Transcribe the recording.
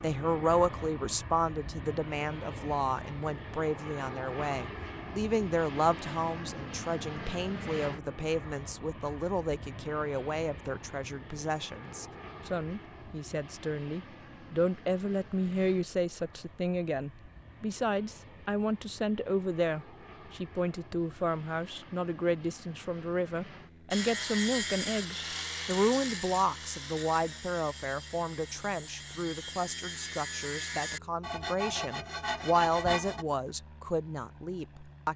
They heroically responded to the demand of law and went bravely on their way, leaving their loved homes and trudging painfully over the pavements with the little they could carry away of their treasured possessions. "Son," he said sternly, "don't ever let me hear you say such a thing again. Besides, I want to send over there," she pointed to a farmhouse not a great distance from the river, "and get some milk and eggs." The ruined blocks of the wide thoroughfare formed a trench through the clustered structures that the conflagration, wild as it was, could not leap.